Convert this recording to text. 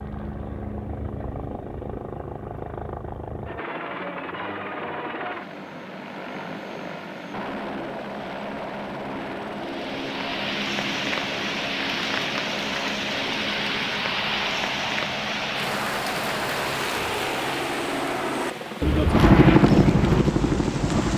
(no speech)